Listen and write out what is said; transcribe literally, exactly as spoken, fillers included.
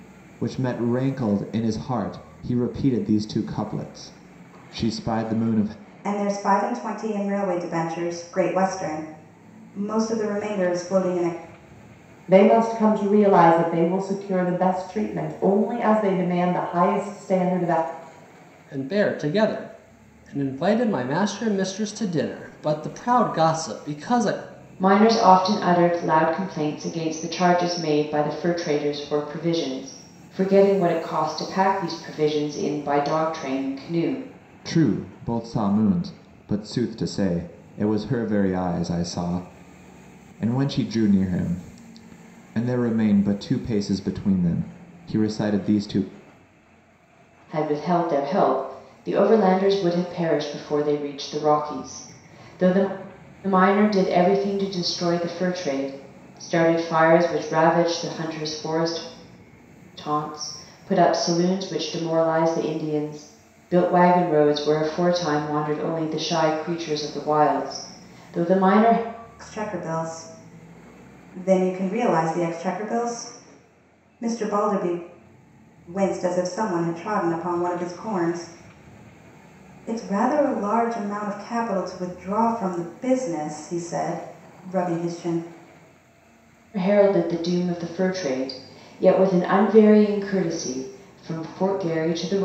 which met rankled in his heart, he repeated these two couplets. She spied the moon of... And there's five and twenty in railway debentures, Great Western. Most of the remainder is floating in a... They must come to realize that they will secure the best treatment only as they demand the highest standard of... And bear together, and invited my master and mistress to dinner, but the proud gossip, because I... Miners often uttered loud complaints against the charges made by the fur traders for provisions, forgetting what it cost to pack these provisions in by dog train and canoe. True, both saw moons, but sooth to say, it was her very eyes I saw. And when she drew near him, and there remained but two paces between them, he recited these two. Had withheld their help, the overlanders would have perished before they reached the Rockies. Though the, the miner did everything to destroy the fur trade, started fires which ravaged the hunters' forest taunts, put up saloons which demoralized the Indians, built wagon roads where aforetime wandered only the shy creatures of the wilds. Though the miner... Exchequer bills. Then you can realize the exchequer bills? Mister Balderby winced as if someone had trodden upon one of his corns. It's rather a large amount of capital to withdraw from the business, he said, rubbing his chin. Heralded the doom of the fur trade, yet with an unvarying courtesy, from Fort Garry to the